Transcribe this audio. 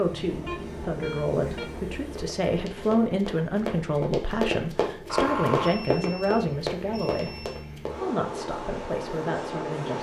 To thundered Roland, who, truth to say, had flown into an uncontrollable passion, startling Jenkins and arousing Mr. Galloway. I'll not stop at a place where that sort of injustice